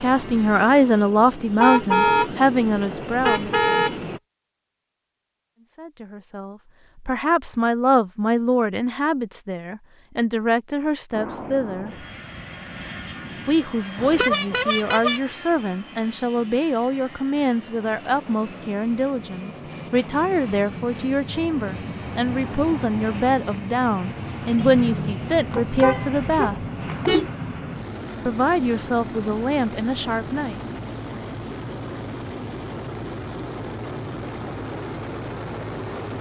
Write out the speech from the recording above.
casting her eyes on a lofty mountain, having on its brow, and said to herself, "Perhaps my love, my lord, inhabits there," and directed her steps thither. "We whose voices you hear are your servants, and shall obey all your commands with our utmost care and diligence. Retire therefore to your chamber, and repose on your bed of down, and when you see fit, repair to the bath. Provide yourself with a lamp and a sharp knife.